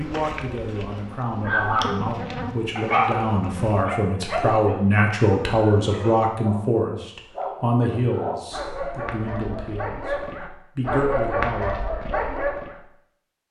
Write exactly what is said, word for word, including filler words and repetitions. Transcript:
We walked together on the crown of a high mountain, which looked down afar from its proud natural towers of rock and forest, on the hills, the dwindled hills, begirt with power.